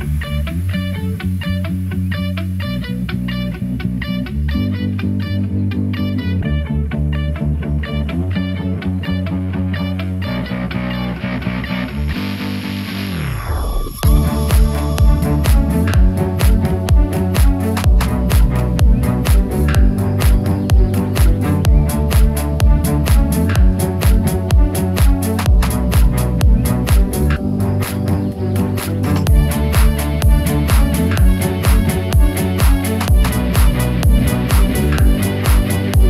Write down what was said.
(no speech)